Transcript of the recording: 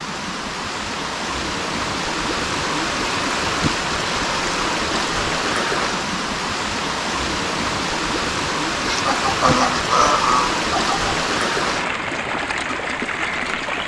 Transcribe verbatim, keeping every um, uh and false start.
(no speech)